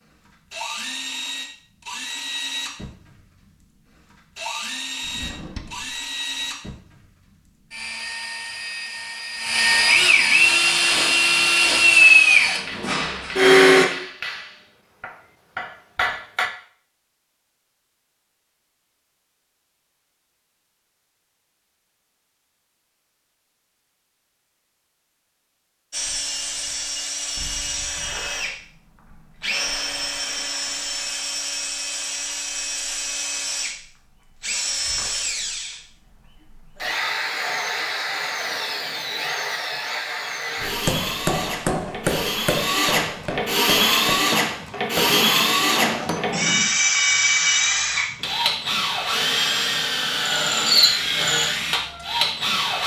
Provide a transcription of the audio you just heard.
(no speech)